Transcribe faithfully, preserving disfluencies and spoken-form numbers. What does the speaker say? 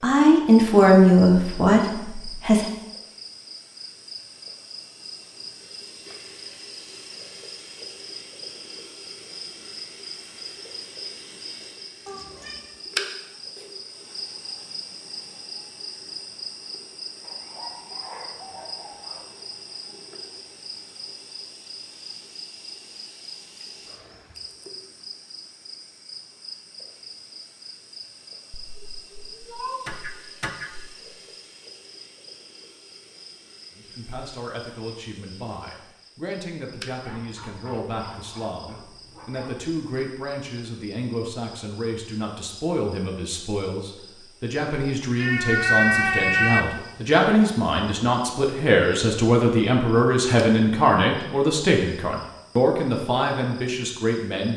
I inform you of what has passed our ethical achievement by, granting that the Japanese can roll back the Slav, and that the two great branches of the Anglo-Saxon race do not despoil him of his spoils, the Japanese dream takes on substantiality. The Japanese mind does not split hairs as to whether the emperor is heaven incarnate or the state incarnate, nor can the five ambitious great men